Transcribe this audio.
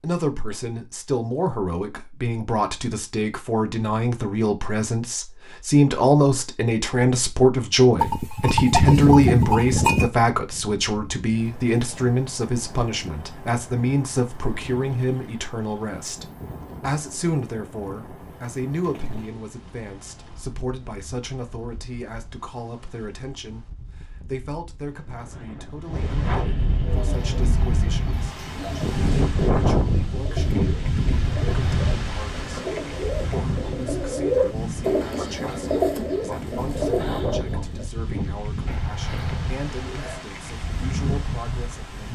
Another person, still more heroic, being brought to the stake for denying the real presence, seemed almost in a transport of joy, and he tenderly embraced the faggots which were to be the instruments of his punishment, as the means of procuring him eternal rest. As soon, therefore, as a new opinion was advanced, supported by such an authority as to call up their attention, they felt their capacity totally unfitted for such disquisitions, and gradually fluctuated the contending parties, who succeeded will see as chancellor is at once an object deserving our compassion, and an instance of the usual progress of